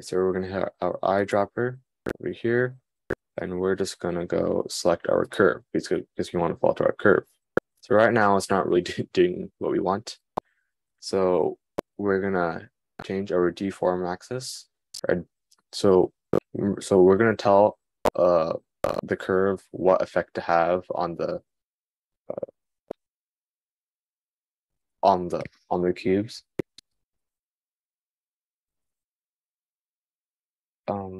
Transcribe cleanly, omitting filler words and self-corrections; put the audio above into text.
So we're going to have our eyedropper over here, and we're just going to go select our curve because we want to follow to our curve. So right now it's not really doing what we want. So we're going to change our deform axis. Right? So we're going to tell the curve what effect to have on the cubes.